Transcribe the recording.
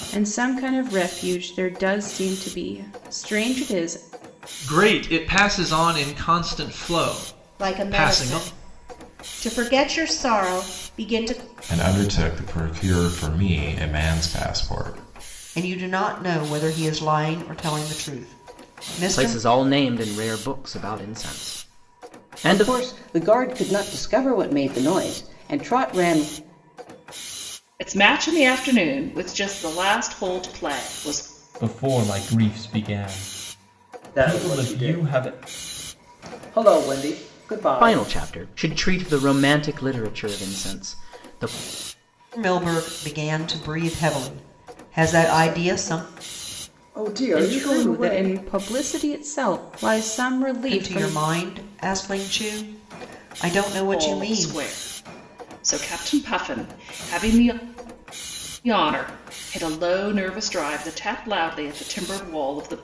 and some kind of refuge there does seem to be. Strange it is. Great, it passes on in constant flow. Like a medicine. Passing on. To forget your sorrow, begin to... And undertook to procure for me a man's passport. And you do not know whether he is lying or telling the truth. The place is all named in rare books about incense. And of course, the guard could not discover what made the noise, and Trot ran... Its match in the afternoon, with just the last hole to play, was... Before my griefs began. That is what you have it. Hello, Wendy. Goodbye. Final chapter should treat of the romantic literature of incense. Milburgh began to breathe heavily. Has that idea sunk? Oh dear, are you going away? That in publicity itself lies some relief to your mind? Asked Ling Chu. I don't know what you mean. Square. So Captain Puffin, having the honor, hit a low, nervous drive that tapped loudly at the timbered wall of the